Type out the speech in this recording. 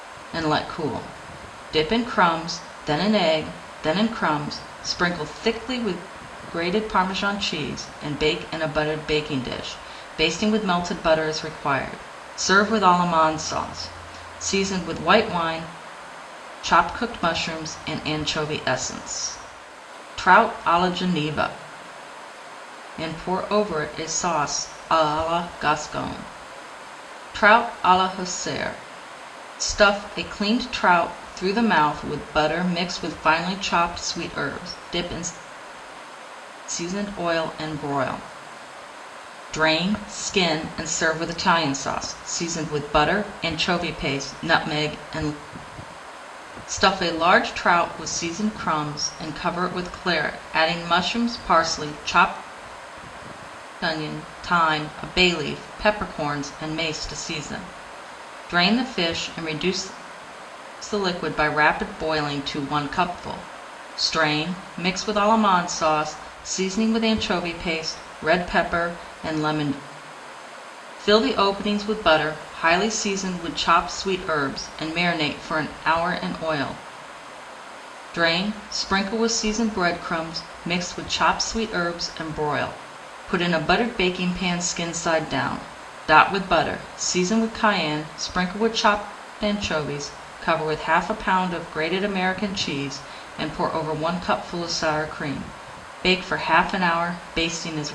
and let cool. Dip in crumbs, then in egg, then in crumbs, sprinkle thickly with grated Parmesan cheese, and bake in a buttered baking dish, basting with melted butter as required. Serve with Allemande sauce, seasoned with white wine, chopped cooked mushrooms, and anchovy essence. Trout à la Geneva, and pour over it a sauce à la Gascon. Trout à la Hussard. Stuff a cleaned trout through the mouth with butter mixed with finely chopped sweet herbs. Dip in seasoned oil and broil. Drain, skin, and serve with Italian sauce, seasoned with butter, anchovy paste, nutmeg, and stuff a large trout with seasoned crumbs and cover it with claret, adding mushrooms, parsley, chopped onion, thyme, a bay leaf, peppercorns, and mace to season. Drain the fish and reduce the liquid by rapid boiling to 1 cupful. Strain, mix with Allemande sauce, seasoning with anchovy paste, red pepper, and lemon. Fill the openings with butter, highly seasoned with chopped sweet herbs, and marinate for an hour in oil. Drain, sprinkle with seasoned breadcrumbs mixed with chopped sweet herbs, and broil. Put in a buttered baking pan skin side down. Dot with butter, season with cayenne, sprinkle with chopped anchovies, cover with ½ pound of grated American cheese, and pour over 1 cupful of sour cream. Bake for ½ an hour, basting as